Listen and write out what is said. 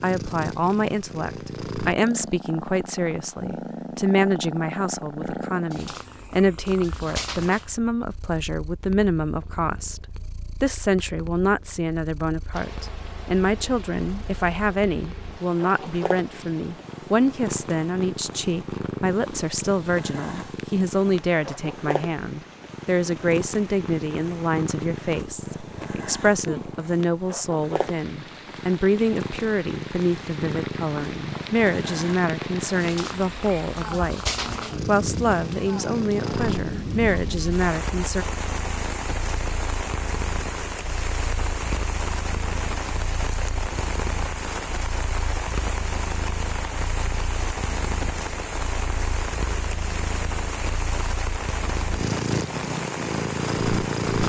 I apply all my intellect, I am speaking quite seriously, to managing my household with economy, and obtaining for it the maximum of pleasure with the minimum of cost. This century will not see another Bonaparte, and my children, if I have any, will not be rent from me. One kiss, then, on each cheek. My lips are still virginal. He has only dared to take my hand. There is a grace and dignity in the lines of your face, expressive of the noble soul within, and breathing of purity beneath the vivid coloring. Marriage is a matter concerning the whole of life, whilst love aims only at pleasure. Marriage is a matter concerning...